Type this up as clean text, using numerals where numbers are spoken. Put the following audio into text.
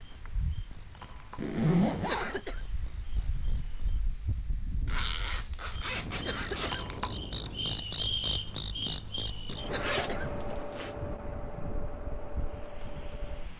(no speech)